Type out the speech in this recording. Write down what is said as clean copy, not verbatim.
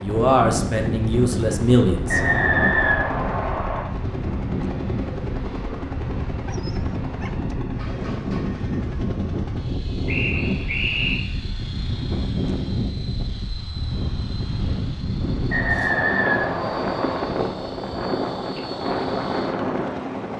You are spending useless millions.